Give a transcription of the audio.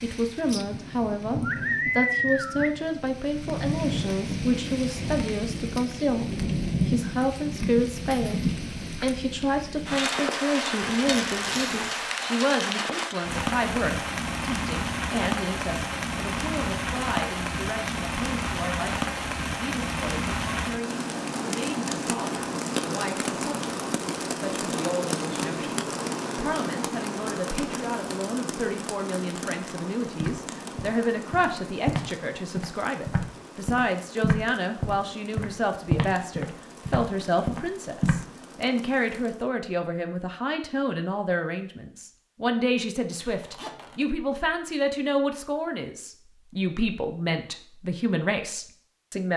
It was rumored, however, that he was tortured by painful emotions which he was studious to conceal. His health and spirits failed, and he tried to find consolation in religious duties. She was an influence of high birth, teaching, and incest, and a tool of pride in the direction of those who are like her. Even for the contemporary, the maiden and father, the wife and subject, such was the old English notion. Parliament having voted a patriotic loan of 34 million francs of annuities, there had been a crush at the Exchequer to subscribe it. Besides, Josiana, while she knew herself to be a bastard, felt herself a princess, and carried her authority over him with a high tone in all their arrangements. One day she said to Swift, "You people fancy that you know what scorn is." You people meant the human race.